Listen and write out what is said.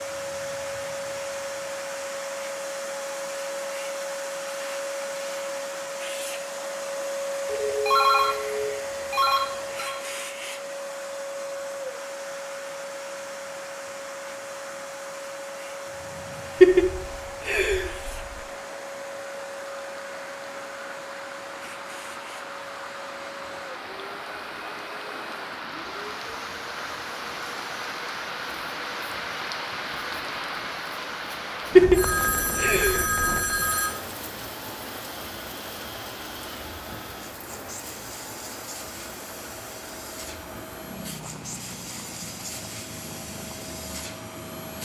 (no speech)